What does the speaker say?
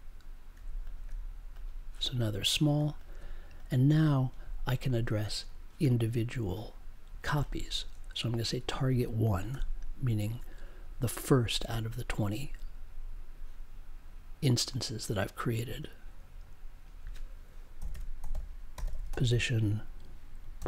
So now they're small, and now I can address individual copies. So I'm going to say target 1, meaning the first out of the 20 instances that I've created. Position